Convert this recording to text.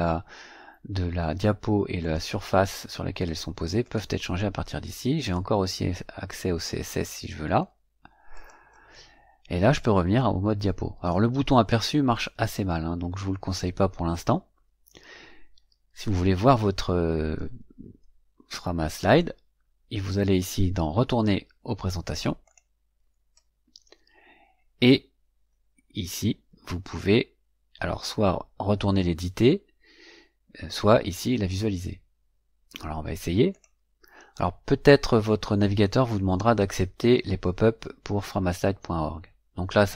la diapo et la surface sur laquelle elles sont posées peuvent être changées à partir d'ici. J'ai encore aussi accès au CSS si je veux là. Et là je peux revenir au mode diapo. Alors le bouton aperçu marche assez mal, hein, donc je vous le conseille pas pour l'instant. Si vous voulez voir votre Frama slide, et vous allez ici dans retourner aux présentations. Et ici, vous pouvez alors soit retourner l'éditer, soit ici la visualiser. Alors on va essayer. Alors peut-être votre navigateur vous demandera d'accepter les pop-up pour framaslide.org. Donc là,